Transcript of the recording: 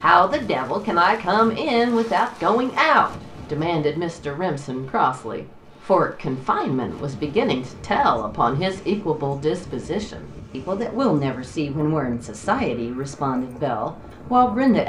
"How the devil can I come in without going out?" demanded Mr. Remsen crossly, for confinement was beginning to tell upon his equable disposition. "People that we'll never see when we're in society," responded Belle, while Brenda